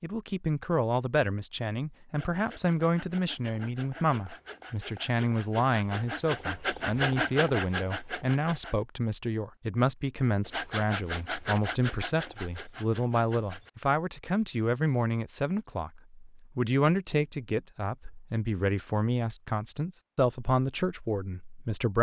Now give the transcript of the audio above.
It will keep in curl all the better, Miss Channing, and perhaps I'm going to the missionary meeting with Mama." Mr. Channing was lying on his sofa, underneath the other window, and now spoke to Mr. York. "It must be commenced gradually, almost imperceptibly, little by little. If I were to come to you every morning at 7 o'clock, would you undertake to get up and be ready for me?" asked Constance. "Self upon the churchwarden, Mr.